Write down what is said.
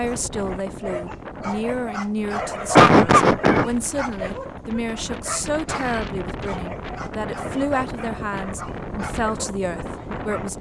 Higher still they flew, nearer and nearer to the stars, when suddenly the mirror shook so terribly with grinning that it flew out of their hands and fell to the earth, where it was